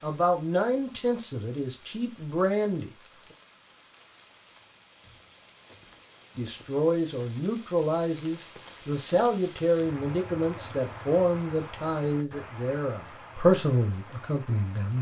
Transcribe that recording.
about 9/10 of it is cheap brandy. Destroys or neutralizes the salutary medicaments that form the tithe thereof. Personally accompanied them